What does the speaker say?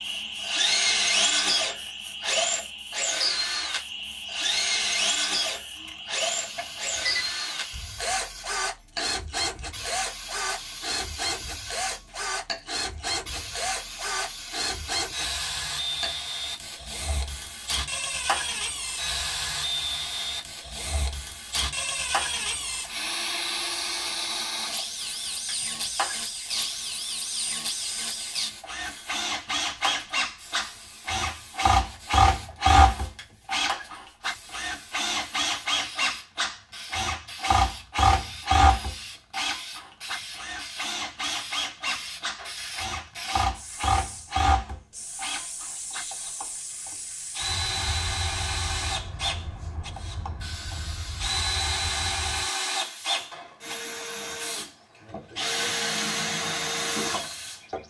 (no speech)